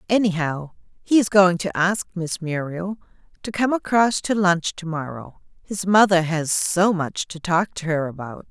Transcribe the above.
Anyhow, he's going to ask Miss Muriel to come across to lunch tomorrow. His mother has so much to talk to her about.